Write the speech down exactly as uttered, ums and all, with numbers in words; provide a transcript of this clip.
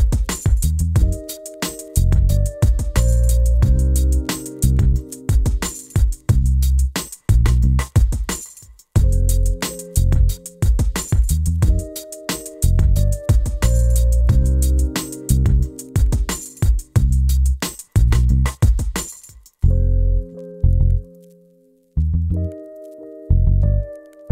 (no speech)